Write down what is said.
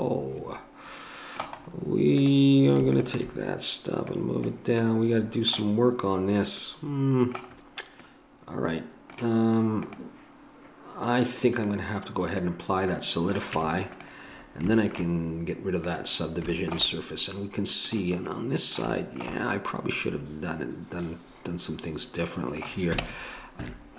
We are going to take that stuff and move it down. We got to do some work on this. All right. I think I'm going to have to go ahead and apply that solidify, and then I can get rid of that subdivision surface, and we can see. And on this side, yeah, I probably should have done some things differently here.